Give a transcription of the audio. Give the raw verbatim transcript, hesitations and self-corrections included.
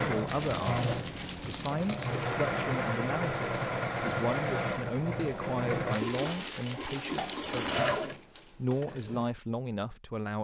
to other arts, the science of production and analysis is one which can only be acquired by long and patient training, nor is life long enough to allow